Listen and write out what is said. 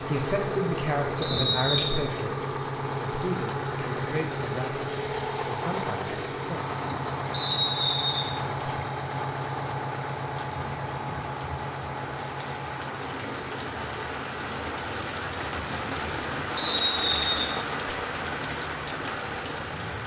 He affected the character of an Irish patriot, and proving his great audacity and sometimes with success.